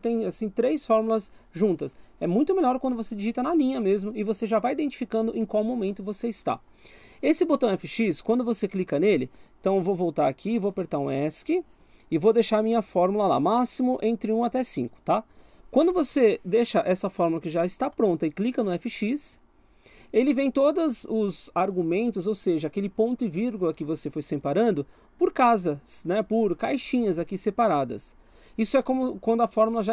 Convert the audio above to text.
tem assim 3 fórmulas juntas. É muito melhor quando você digita na linha mesmo e você já vai identificando em qual momento você está. Esse botão FX, quando você clica nele, então eu vou voltar aqui, vou apertar um ESC e vou deixar a minha fórmula lá, máximo entre 1 até 5, tá? Quando você deixa essa fórmula que já está pronta e clica no FX, ele vem todos os argumentos, ou seja, aquele ponto e vírgula que você foi separando por casas, né, por caixinhas aqui separadas. Isso é como quando a fórmula já